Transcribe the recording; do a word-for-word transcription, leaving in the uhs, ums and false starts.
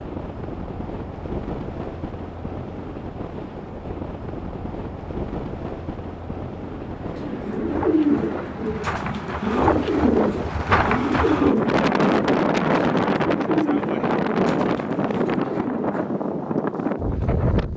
(no speech)